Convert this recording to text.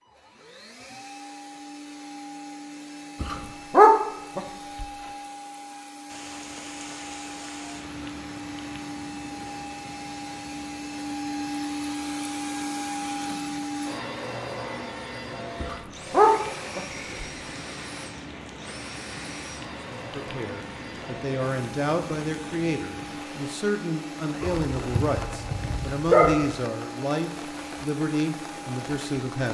That they are endowed by their Creator with certain unalienable rights, and among these are life, liberty, and the pursuit of happiness.